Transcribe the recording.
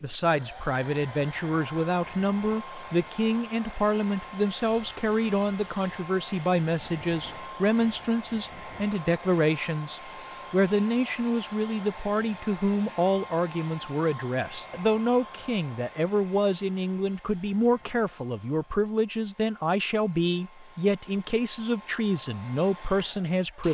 Besides private adventurers without number, the king and parliament themselves carried on the controversy by messages, remonstrances, and declarations, where the nation was really the party to whom all arguments were addressed, though no king that ever was in England could be more careful of your privileges than I shall be, yet in cases of treason no person has privilege.